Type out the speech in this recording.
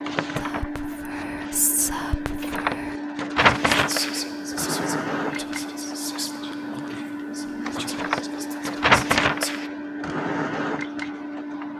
(no speech)